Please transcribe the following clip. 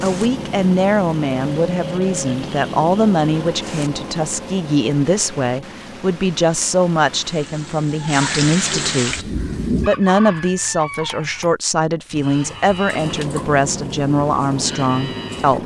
A weak and narrow man would have reasoned that all the money which came to Tuskegee in this way would be just so much taken from the Hampton Institute. But none of these selfish or short-sighted feelings ever entered the breast of General Armstrong.